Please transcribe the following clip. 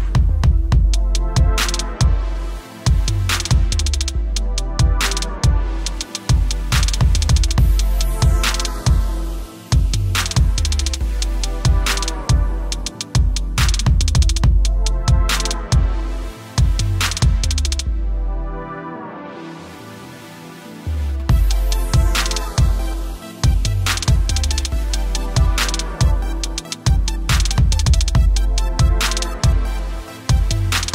(no speech)